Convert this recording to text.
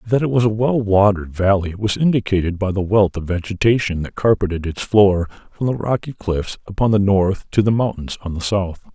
That it was a well-watered valley was indicated by the wealth of vegetation that carpeted its floor from the rocky cliffs upon the north to the mountains on the south.